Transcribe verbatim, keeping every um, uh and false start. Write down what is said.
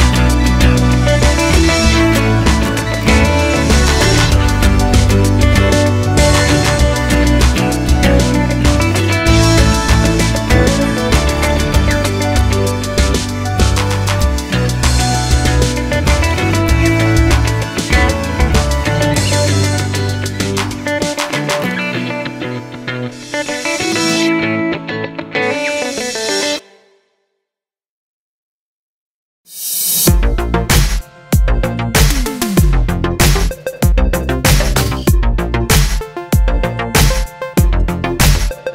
(no speech)